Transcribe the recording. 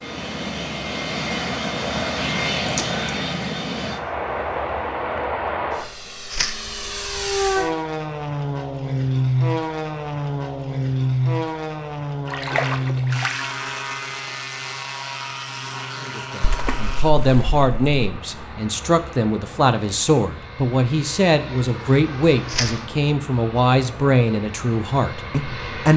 Called them hard names, and struck them with the flat of his sword. But what he said was of great weight, as it came from a wise brain and a true heart. And